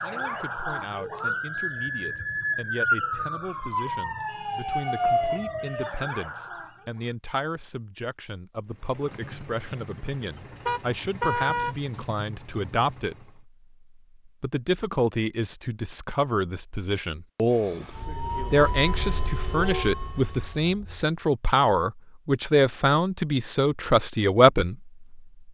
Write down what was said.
Anyone could point out an intermediate and yet a tenable position between the complete independence and the entire subjection of the public expression of opinion, I should perhaps be inclined to adopt it. But the difficulty is to discover this position. They are anxious to furnish it with the same central power which they have found to be so trusty a weapon.